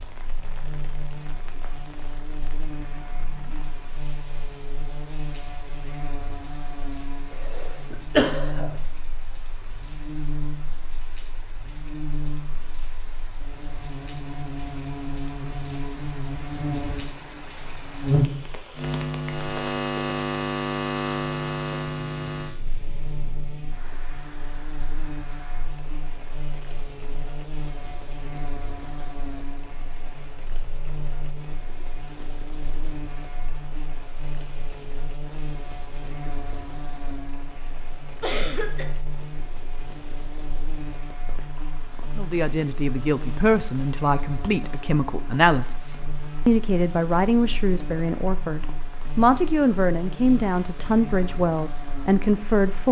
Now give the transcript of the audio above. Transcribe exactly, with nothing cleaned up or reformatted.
The identity of the guilty person until I complete a chemical analysis. Communicated by riding with Shrewsbury and Orford, Montague and Vernon came down to Tunbridge Wells and conferred